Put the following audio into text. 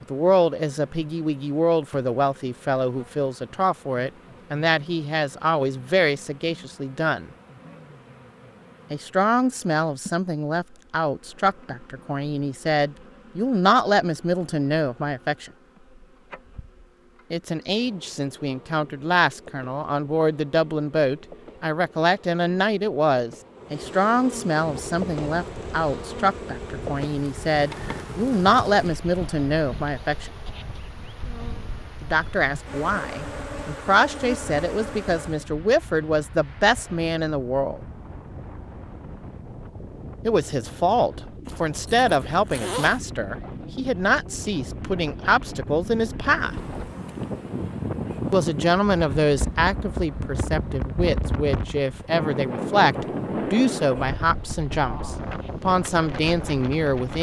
The world is a piggy-wiggy world for the wealthy fellow who fills a trough for it, and that he has always very sagaciously done. A strong smell of something left out struck Dr. Corney, and he said, "You'll not let Miss Middleton know of my affection." "It's an age since we encountered last, Colonel, on board the Dublin boat. I recollect, and a night it was." A strong smell of something left out struck Dr. Corney, and he said, "You'll not let Miss Middleton know of my affection." The doctor asked why, and Crossjay said it was because Mr. Whifford was the best man in the world. It was his fault, for instead of helping his master, he had not ceased putting obstacles in his path. He was a gentleman of those actively perceptive wits which, if ever they reflect, do so by hops and jumps upon some dancing mirror within.